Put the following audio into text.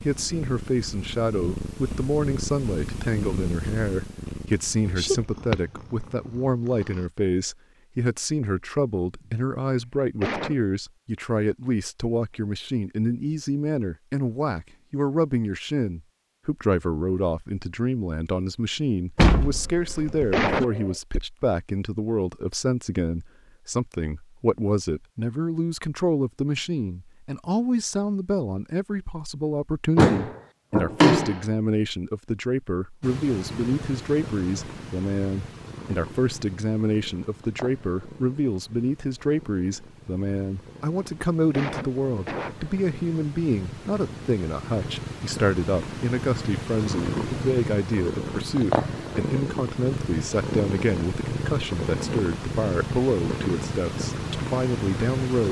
He had seen her face in shadow, with the morning sunlight tangled in her hair. He had seen her sympathetic, with that warm light in her face. He had seen her troubled, and her eyes bright with tears. You try at least to walk your machine in an easy manner, and whack, you are rubbing your shin. Hoopdriver rode off into dreamland on his machine, and was scarcely there before he was pitched back into the world of sense again. Something, what was it? Never lose control of the machine, and always sound the bell on every possible opportunity. And our first examination of the draper reveals beneath his draperies the man. And our first examination of the draper reveals beneath his draperies the man. I want to come out into the world, to be a human being, not a thing in a hutch. He started up in a gusty frenzy with a vague idea of pursuit, and incontinently sat down again with a concussion that stirred the bar below to its depths. Finally down the road